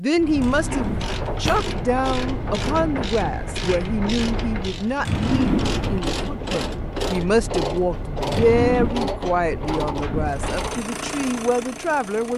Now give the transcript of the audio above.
Then he must have jumped down upon the grass where he knew he would not leave in the footprint. He must have walked very quietly on the grass up to the tree where the traveler was